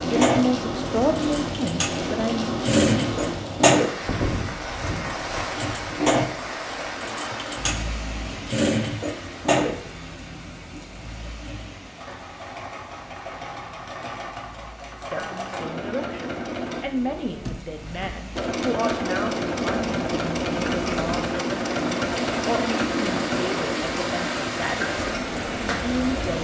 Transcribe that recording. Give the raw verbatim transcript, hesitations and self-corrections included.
It's the most extraordinary thing that I know. And many dead men who ought now to be running or